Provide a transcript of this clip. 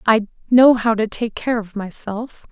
I know how to take care of myself.